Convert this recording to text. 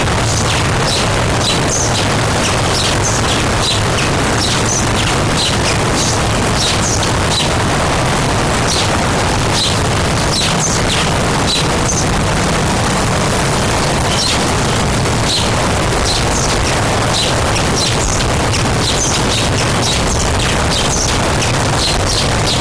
(no speech)